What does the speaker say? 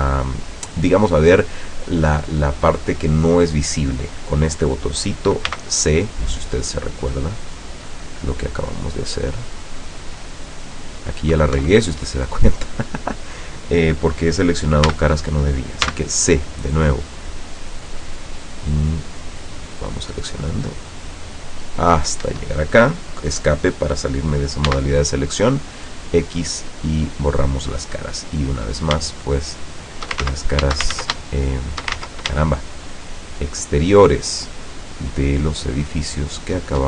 digamos, a ver la parte que no es visible. Con este botoncito C, si usted se recuerda lo que acabamos de hacer. Aquí ya la regué, si usted se da cuenta. Porque he seleccionado caras que no debía. Así que C, de nuevo. Y vamos seleccionando hasta llegar acá. Escape para salirme de esa modalidad de selección. X y borramos las caras. Y una vez más, pues, las caras, exteriores de los edificios que acabamos